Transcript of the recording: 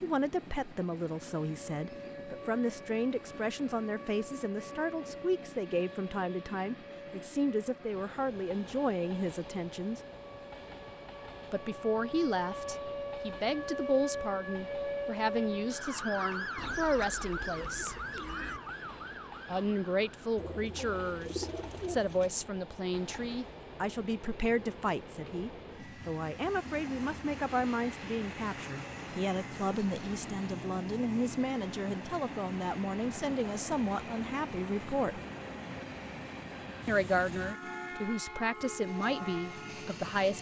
He wanted to pet them a little, so he said, but from the strained expressions on their faces and the startled squeaks they gave from time to time, it seemed as if they were hardly enjoying his attentions. But before he left, he begged the Bull's pardon for having used his horn for a resting place. "Ungrateful creatures," said a voice from the plane tree. "I shall be prepared to fight," said he, "though I am afraid we must make up our minds to being captured." He had a club in the East End of London, and his manager had telephoned that morning sending a somewhat unhappy report. Harry Gardner, to whose practice it might be of the highest